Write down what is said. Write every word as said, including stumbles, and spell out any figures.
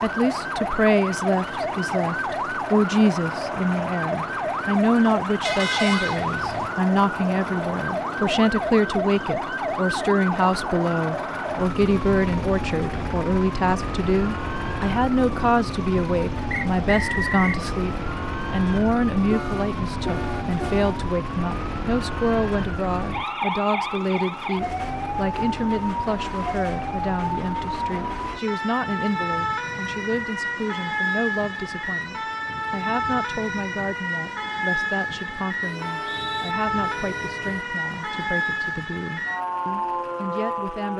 At least to pray is left, is left, O Jesus, in the air. I know not which thy chamber is, I'm knocking everywhere, for chanticleer to wake it, or stirring house below, or giddy bird in orchard, or early task to do. I had no cause to be awake, my best was gone to sleep, and morn a mute politeness took, and failed to wake them up. No squirrel went abroad, a dog's belated feet, like intermittent plush were heard adown the empty street. She was not an invalid, and she lived in seclusion from no love disappointment. I have not told my garden yet, lest that should conquer me. I have not quite the strength now to break it to the dew. And yet with amber